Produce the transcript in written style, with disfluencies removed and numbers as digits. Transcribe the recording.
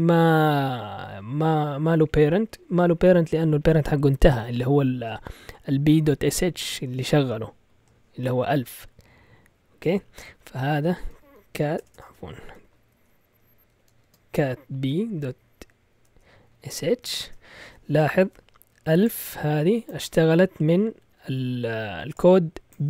ما له بيرنت لانه البيرنت حقه انتهى، اللي هو البي.sh اللي شغله اللي هو 1000. اوكي، فهذا cat b.sh. لاحظ 1000 هذه اشتغلت من الكود